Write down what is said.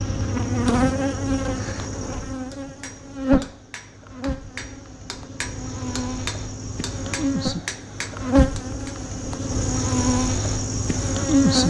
(no speech)